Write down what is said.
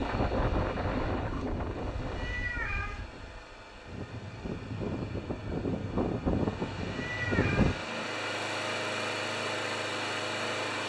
(no speech)